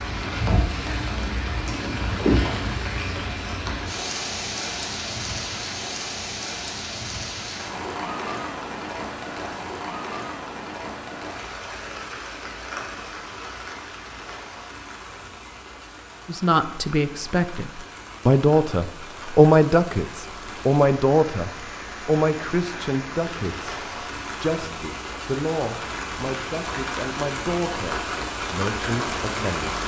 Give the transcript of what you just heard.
Was not to be expected. My daughter, oh my ducats, oh my daughter, oh my Christian ducats, justice, the law, my ducats and my daughter. Merchant of Venice.